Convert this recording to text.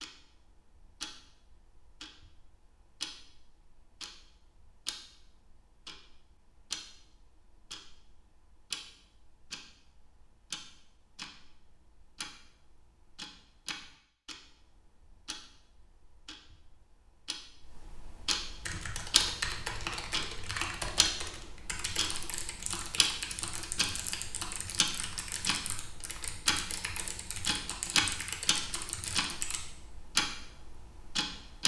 (no speech)